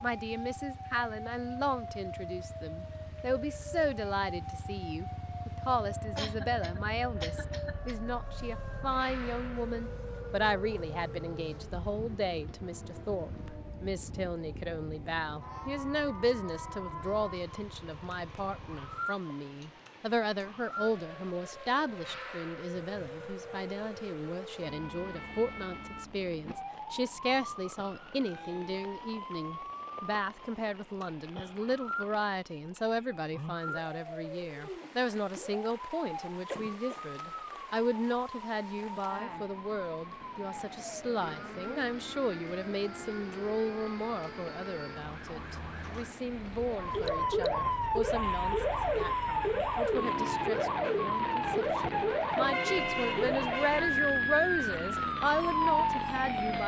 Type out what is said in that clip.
My dear Mrs. Allen, I long to introduce them. They will be so delighted to see you. The tallest is Isabella, my eldest. Is not she a fine young woman?" But I really had been engaged the whole day to Mr. Thorpe. Miss Tilney could only bow. He has no business to withdraw the attention of my partner from me. Of her older, her more established friend, Isabella, of whose fidelity and worth she had enjoyed a fortnight's experience, she scarcely saw anything during the evening. Bath, compared with London, has little variety, and so everybody finds out every year. There was not a single point in which we differed. I would not have had you by for the world. You are such a sly thing, I am sure you would have made some droll remark or other about it. We seemed born for each other, or some nonsense of that kind, which would have distressed you beyond conception. My cheeks would have been as red as your roses. I would not have had you by